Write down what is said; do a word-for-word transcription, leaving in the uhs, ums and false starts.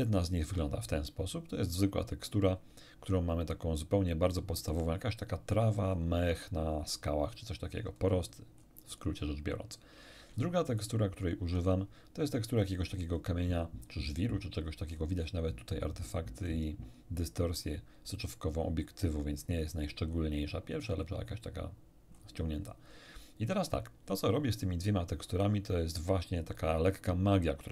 Jedna z nich wygląda w ten sposób. To jest zwykła tekstura, którą mamy taką zupełnie bardzo podstawową, jakaś taka trawa, mech na skałach czy coś takiego, porosty, w skrócie rzecz biorąc. Druga tekstura, której używam, to jest tekstura jakiegoś takiego kamienia, czy żwiru, czy czegoś takiego. Widać nawet tutaj artefakty i dystorsję soczewkową obiektywu, więc nie jest najszczególniejsza pierwsza, lepsza jakaś taka ściągnięta. I teraz tak, to co robię z tymi dwiema teksturami, to jest właśnie taka lekka magia, która